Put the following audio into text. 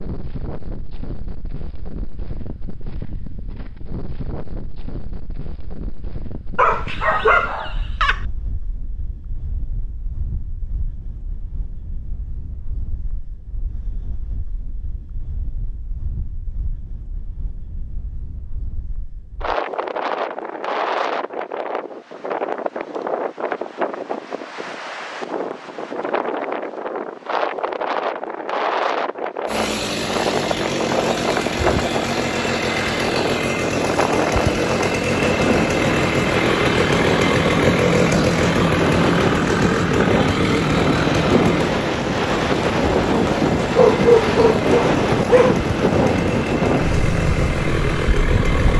(no speech)